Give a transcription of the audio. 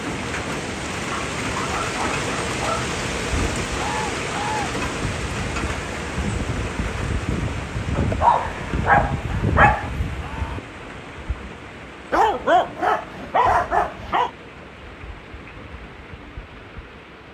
(no speech)